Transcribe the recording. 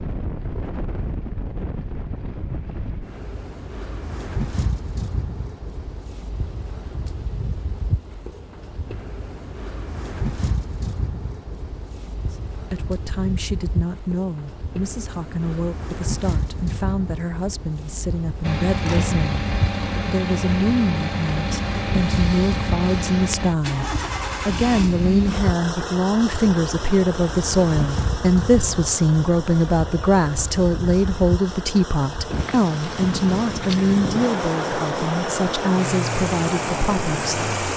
At what time she did not know, Mrs. Hawken awoke with a start and found that her husband was sitting up in bed listening. There was a moon that night, and no clouds in the sky. Again the lean hand with long fingers appeared above the soil, and this was seen groping about the grass till it laid hold of the teapot. And not a mean deal bird carving such as is provided for paupers.